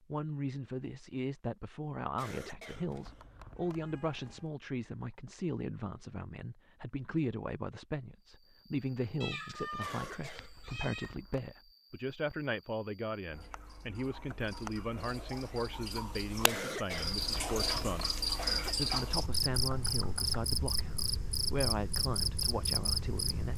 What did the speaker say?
One reason for this is that before our army attacked the hills, all the underbrush and small trees that might conceal the advance of our men had been cleared away by the Spaniards, leaving the hill, except for the high crest, comparatively bare. But just after nightfall they got in, and he was content to leave unharnessing the horses and baiting them to Simon with his scorched sun. It was from the top of San Juan Hill beside the blockhouse, where I had climbed to watch our artillery in action.